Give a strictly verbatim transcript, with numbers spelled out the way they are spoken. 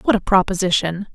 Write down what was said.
What a proposition!